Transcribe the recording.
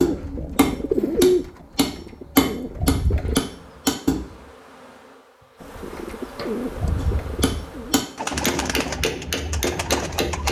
(no speech)